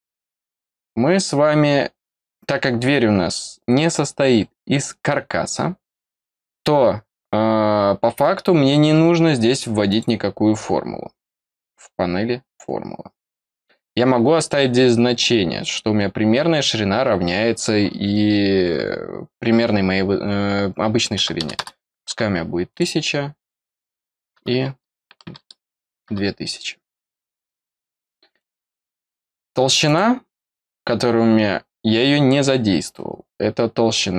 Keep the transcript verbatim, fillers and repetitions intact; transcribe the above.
мы с вами, так как дверь у нас не состоит из каркаса, то э, по факту мне не нужно здесь вводить никакую формулу. В панели формула. Я могу оставить здесь значение, что у меня примерная ширина равняется и примерной моей э, обычной ширине. Пускай у меня будет тысяча и две тысячи. Толщина, которая у меня, я ее не задействовал. Это толщина.